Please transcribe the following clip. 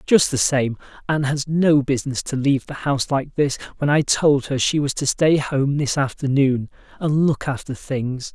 just the same, Anne has no business to leave the house like this when I told her she was to stay home this afternoon and look after things.